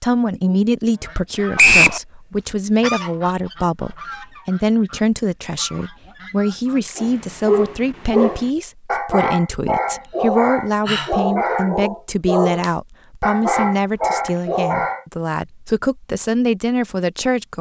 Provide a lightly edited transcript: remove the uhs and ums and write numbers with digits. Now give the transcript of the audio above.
Tom went immediately to procure a purse, which was made of a water bubble, and then returned to the treasury, where he received a silver 3-penny piece put into it. He roared loud with pain and begged to be let out, promising never to steal again. The lad, who cooked the Sunday dinner for the church